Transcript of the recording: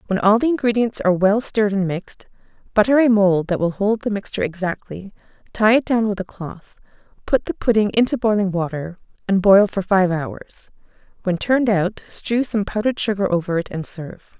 When all the ingredients are well stirred and mixed, butter a mold that will hold the mixture exactly, tie it down with a cloth, put the pudding into boiling water, and boil for 5 hours. When turned out, strew some powdered sugar over it and serve.